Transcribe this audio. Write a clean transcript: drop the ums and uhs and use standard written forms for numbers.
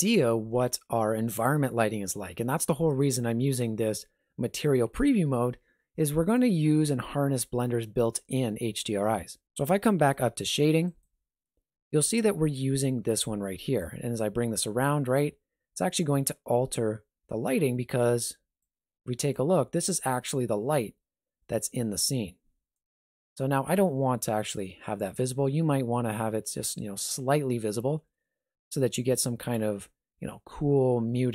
idea what our environment lighting is like. And that's the whole reason I'm using this material preview mode, is we're going to use and harness Blender's built-in HDRIs. So if I come back up to shading, you'll see that we're using this one right here. And as I bring this around, right, it's actually going to alter the lighting, because if we take a look, this is actually the light that's in the scene. So now I don't want to actually have that visible. You might want to have it just, slightly visible so that you get some kind of, cool muted